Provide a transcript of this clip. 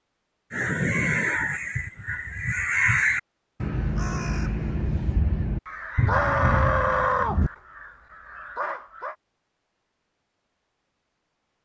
(no speech)